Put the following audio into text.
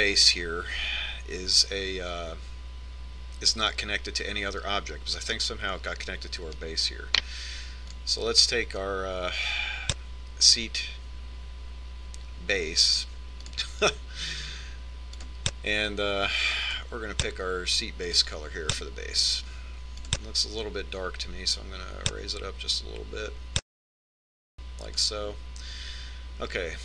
base here is not connected to any other object, because I think somehow it got connected to our base here. So let's take our seat base and we're going to pick our seat base color here for the base. It looks a little bit dark to me, so I'm going to raise it up just a little bit, like so. Okay.